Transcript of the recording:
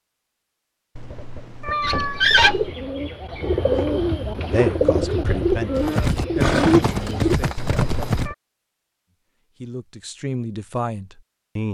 They caused a pretty plenty. He looked extremely defiant.